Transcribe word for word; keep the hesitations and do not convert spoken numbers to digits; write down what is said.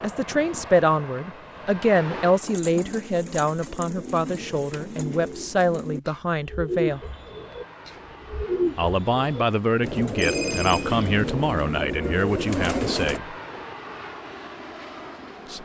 As the train sped onward, again Elsie laid her head down upon her father's shoulder and wept silently behind her veil. "I'll abide by the verdict you give, and I'll come here tomorrow night and hear what you have to say."